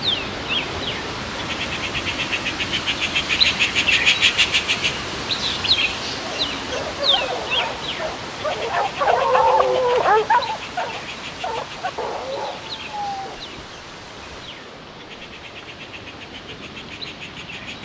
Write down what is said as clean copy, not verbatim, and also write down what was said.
(no speech)